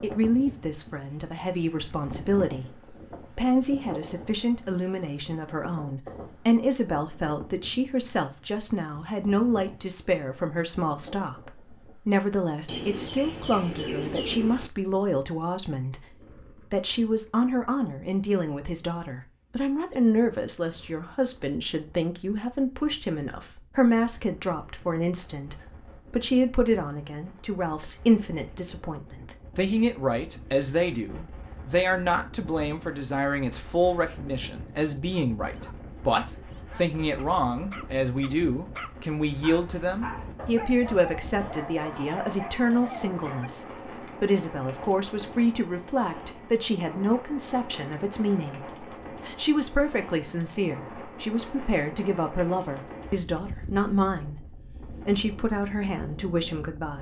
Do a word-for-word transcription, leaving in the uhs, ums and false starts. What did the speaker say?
It relieved this friend of a heavy responsibility. Pansy had a sufficient illumination of her own, and Isabel felt that she herself just now had no light to spare from her small stock. Nevertheless, it still clung to her that she must be loyal to Osmond, that she was on her honour in dealing with his daughter. "But I'm rather nervous lest your husband should think you haven't pushed him enough." Her mask had dropped for an instant, but she had put it on again, to Ralph's infinite disappointment. Thinking it right, as they do, they are not to blame for desiring its full recognition as being right. But, thinking it wrong, as we do, can we yield to them? He appeared to have accepted the idea of eternal singleness, but Isabel, of course, was free to reflect that she had no conception of its meaning. She was perfectly sincere. She was prepared to give up her lover, his daughter, not mine, and she put out her hand to wish him goodbye.